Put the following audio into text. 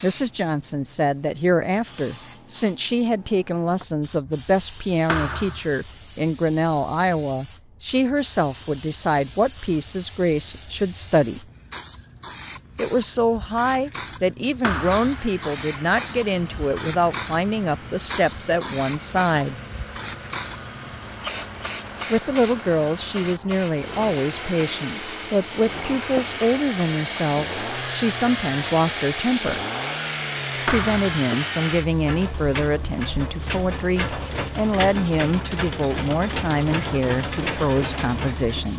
Mrs. Johnson said that hereafter, since she had taken lessons of the best piano teacher in Grinnell, Iowa, she herself would decide what pieces Grace should study. It was so high that even grown people did not get into it without climbing up the steps at one side. With the little girls, she was nearly always patient, but with pupils older than herself, she sometimes lost her temper, prevented him from giving any further attention to poetry, and led him to devote more time and care to prose composition.